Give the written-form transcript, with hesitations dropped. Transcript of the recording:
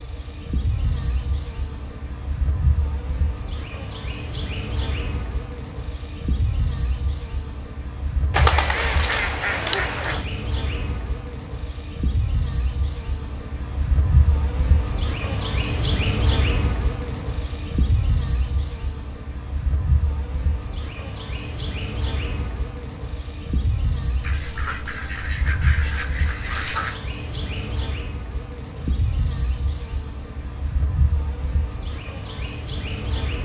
(no speech)